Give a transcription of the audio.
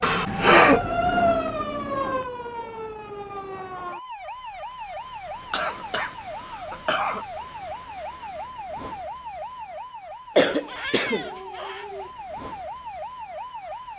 (no speech)